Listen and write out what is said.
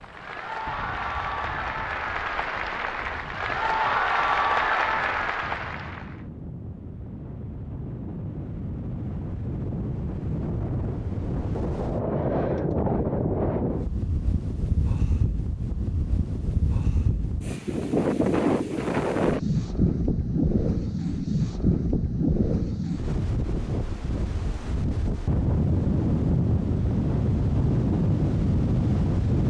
(no speech)